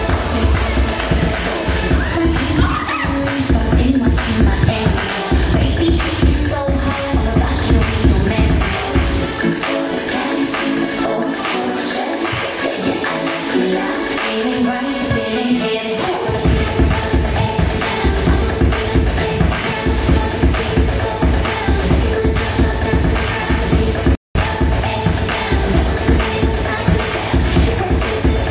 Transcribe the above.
(no speech)